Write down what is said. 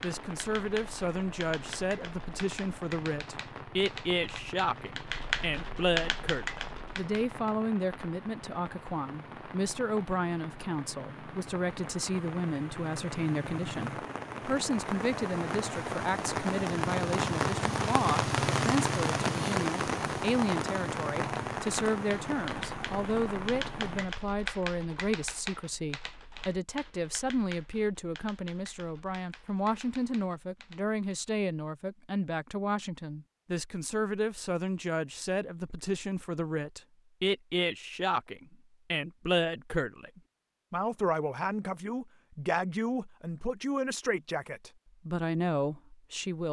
This conservative Southern judge said of the petition for the writ, "It is shocking and blood-curdling." The day following their commitment to Occoquan, Mr. O'Brien of counsel was directed to see the women to ascertain their condition. Persons convicted in the district for acts committed in violation of district law were transported to Virginia, alien territory, to serve their terms. Although the writ had been applied for in the greatest secrecy, a detective suddenly appeared to accompany Mr. O'Brien from Washington to Norfolk during his stay in Norfolk and back to Washington. This conservative Southern judge said of the petition for the writ, "It is shocking and blood-curdling." "Mouth, or I will handcuff you, gag you, and put you in a straitjacket." "But I know she will